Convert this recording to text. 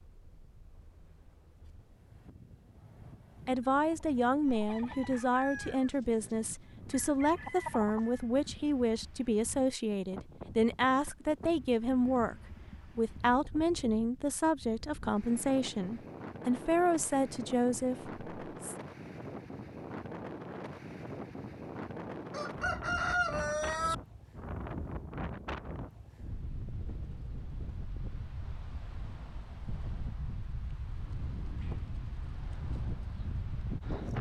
advised a young man who desired to enter business to select the firm with which he wished to be associated, then asked that they give him work, without mentioning the subject of compensation. And Pharaoh said to Joseph,